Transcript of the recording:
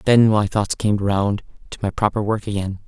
Then my thoughts came round to my proper work again.